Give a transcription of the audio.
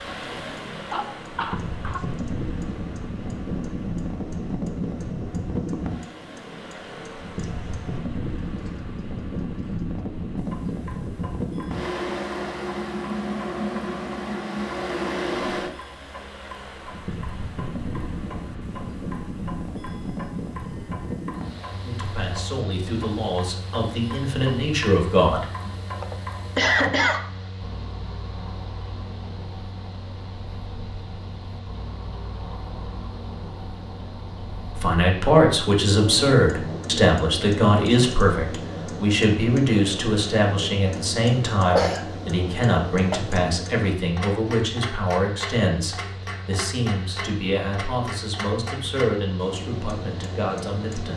Solely through the laws of the infinite nature of God. Finite parts, which is absurd. Establish that God is perfect. We should be reduced to establishing at the same time that He cannot bring to pass everything over which His power extends. This seems to be a hypothesis most absurd and most repugnant to God's omnipotence.